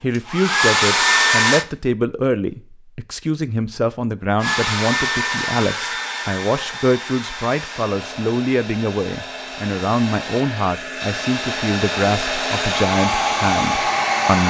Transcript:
He refused dessert and left the table early, excusing himself on the ground that he wanted to see Alex. I watched Gertrude's bright colors slowly ebbing away, and around my own heart I seemed to feel the grasp of a giant hand.